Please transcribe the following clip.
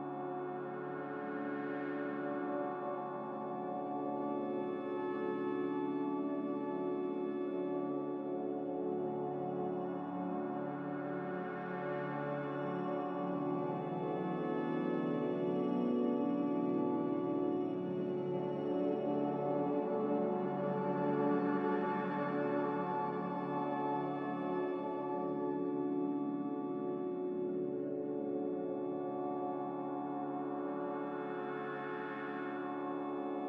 (no speech)